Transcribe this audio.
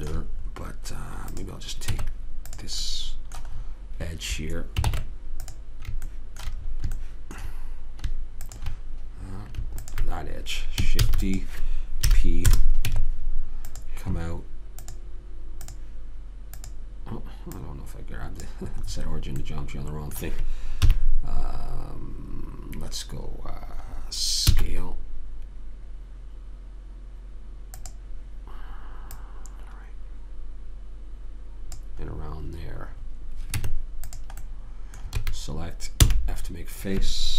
dirt, but maybe I'll just take this edge here. That edge, Shift D, P, come out. Oh, I don't know if I grabbed it. Set origin to geometry on the wrong thing. Let's go scale. All right. And around there. Select F to make face.